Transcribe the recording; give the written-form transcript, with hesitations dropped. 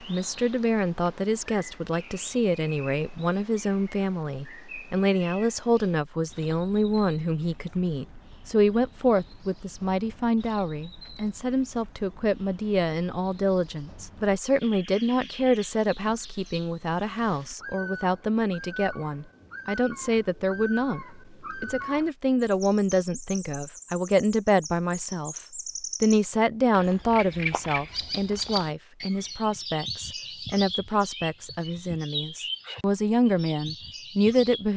Mr. de Baron thought that his guest would like to see at any rate one of his own family, and Lady Alice Holdenough was the only one whom he could meet. So he went forth with this mighty fine dowry, and set himself to equip Medea in all diligence. But I certainly did not care to set up housekeeping without a house, or without the money to get one. I don't say that there would not. It's a kind of thing that a woman doesn't think of. I will get into bed by myself. Then he sat down and thought of himself, and his life, and his prospects, and of the prospects of his enemies. He was a younger man, knew that it behooved